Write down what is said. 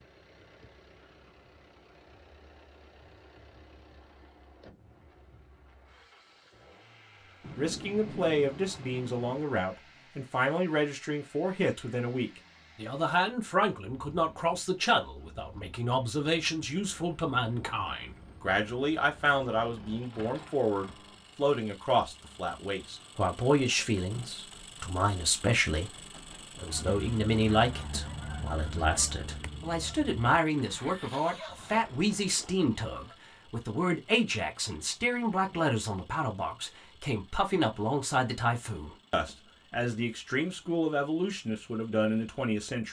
risking the play of disc beams along the route, and finally registering 4 hits within a week. On the other hand, Franklin could not cross the channel without making observations useful to mankind. Gradually, I found that I was being borne forward, floating across the flat waste. To our boyish feelings, to mine especially, there was no ignominy like it, while it lasted. Well, I stood admiring this work of art, a fat, wheezy steam tug, with the word Ajax in staring black letters on the paddle box, came puffing up alongside the Typhoon. As the extreme school of evolutionists would have done in the 20th century.